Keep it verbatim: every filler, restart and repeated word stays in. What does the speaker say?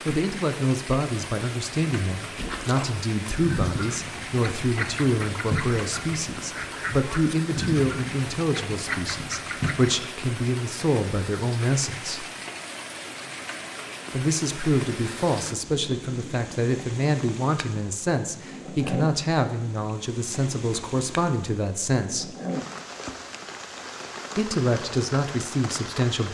For the intellect knows bodies by understanding them, not indeed through bodies, nor through material and corporeal species, but through immaterial and intelligible species, which can be in the soul by their own essence. And this is proved to be false, especially from the fact that if a man be wanting in a sense, he cannot have any knowledge of the sensibles corresponding to that sense. Intellect does not receive substantial